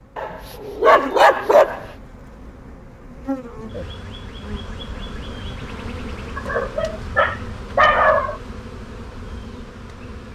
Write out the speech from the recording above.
(no speech)